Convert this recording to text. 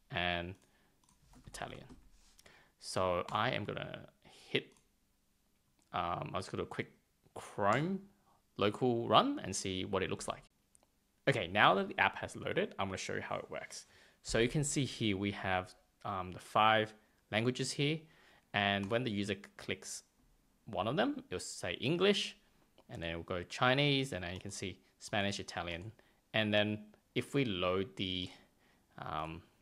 and Italian. So I am gonna hit, I'll just go to a quick Chrome local run and see what it looks like. Okay, now that the app has loaded, I'm gonna show you how it works. So you can see here we have the 5 languages here, and when the user clicks one of them, it'll say English, and then it'll go Chinese, and then you can see Spanish, Italian. And then if we load the